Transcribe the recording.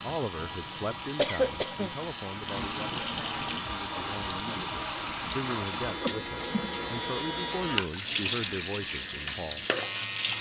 Oliver had slept in town and telephoned about his wedding. Bringing her guests with her, and shortly before noon, she heard their voices in the hall.